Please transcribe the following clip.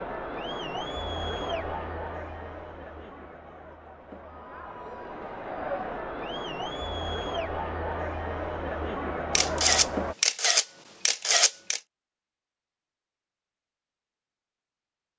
(no speech)